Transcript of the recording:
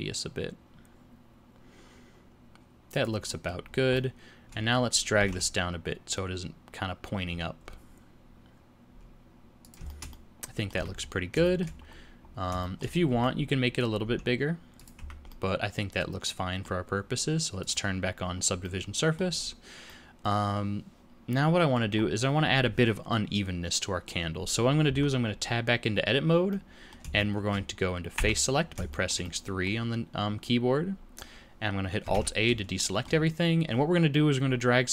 radius a bit. That looks about good. And now let's drag this down a bit so it isn't kind of pointing up. I think that looks pretty good. If you want, you can make it a little bit bigger, but I think that looks fine for our purposes. So let's turn back on subdivision surface. Now what I want to do is I want to add a bit of unevenness to our candle. So what I'm going to do is I'm going to tab back into edit mode, and we're going to go into face select by pressing 3 on the keyboard. And I'm going to hit Alt-A to deselect everything. And what we're going to do is we're going to drag